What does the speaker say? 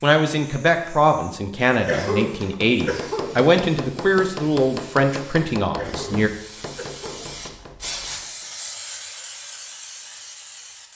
When I was in Quebec province in Canada in 1880, I went into the queerest little old French printing office near